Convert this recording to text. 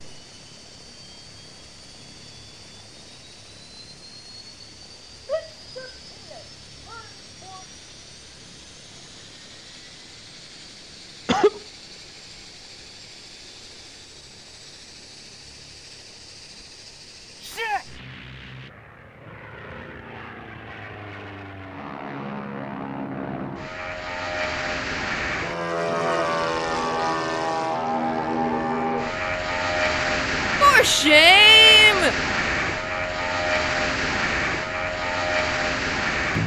Shame!